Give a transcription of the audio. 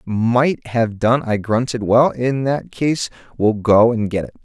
might have done. I grunted. Well, in that case, we'll go and get it.